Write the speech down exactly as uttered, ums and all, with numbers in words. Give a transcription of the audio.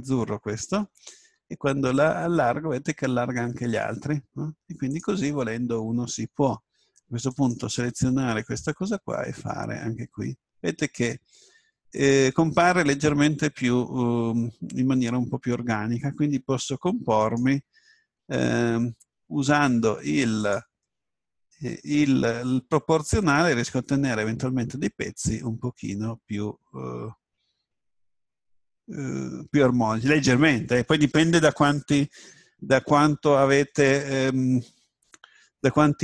azzurro questo, e quando la allargo vedete che allarga anche gli altri, no? E quindi così volendo uno si può a questo punto selezionare questa cosa qua e fare anche qui. Vedete che eh, compare leggermente più, um, in maniera un po' più organica, quindi posso compormi eh, usando il, il, il proporzionale, riesco a ottenere eventualmente dei pezzi un pochino più... Uh, Uh, più armonici, leggermente, eh. Poi dipende da quanti, da quanto avete, um, da quanti